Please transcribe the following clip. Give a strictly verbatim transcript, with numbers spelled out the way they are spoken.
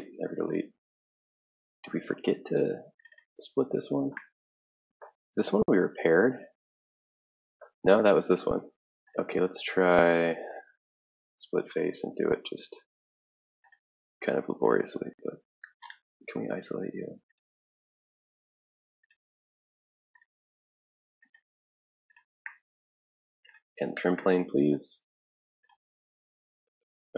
never delete. Did we forget to split this one? Is this one we repaired? No, that was this one. Okay, let's try split face and do it just kind of laboriously, but can we isolate you? And trim plane, please.